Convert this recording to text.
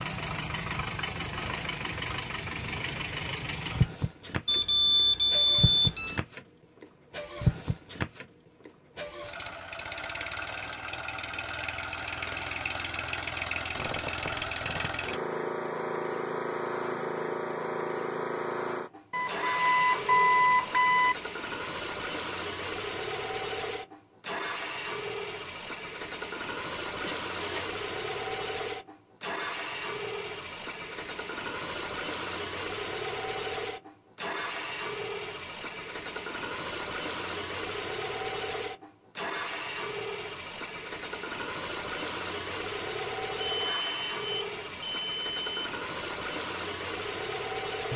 (no speech)